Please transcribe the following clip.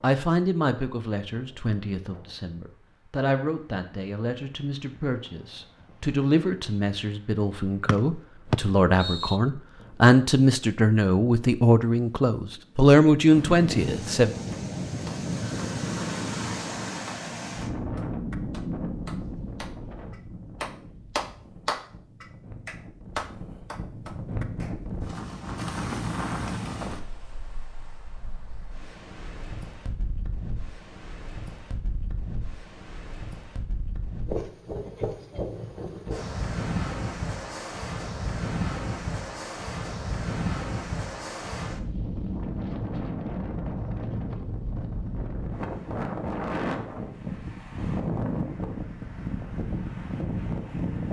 I find in my book of letters, 20th of December, that I wrote that day a letter to Mr. Burgess to deliver to Messrs. Biddulph & Co., to Lord Abercorn, and to Mr. Durno with the order enclosed. Palermo, June 20th,